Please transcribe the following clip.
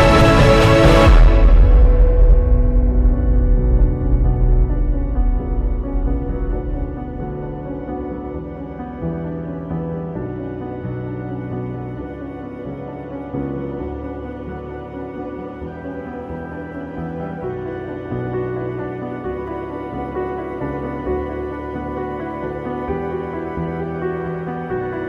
(no speech)